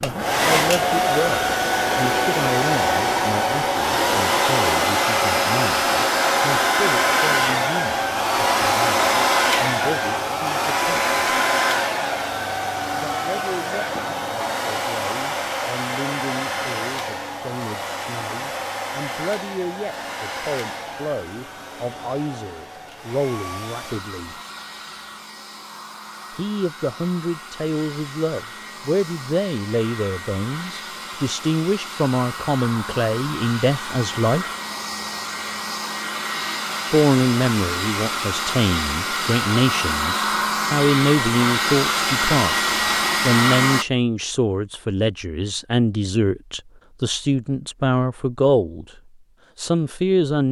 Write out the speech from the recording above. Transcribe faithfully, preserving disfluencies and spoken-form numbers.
Perhaps I left it well, and should I learn my essence and say this is not mine, my spirit shall resume it and body seem to touch. But whether it was on linden hills of stoned snow, and bloodier yet the torrent flow of Isle rolling rapidly. He of the hundred tales of love, where did they lay their bones, distinguished from our common clay in death as life? Born in memory what has tamed great nations, how ennobling thoughts depart, when men change swords for ledgers and desert the student's power for gold. Some fears unknown